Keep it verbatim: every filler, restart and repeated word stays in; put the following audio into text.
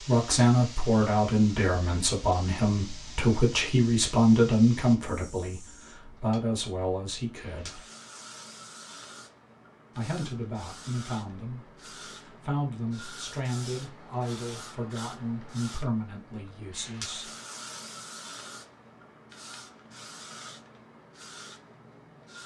Roxana poured out endearments upon him, to which he responded uncomfortably, but as well as he could. I hunted about and found them. Found them stranded, idle, forgotten, and permanently useless.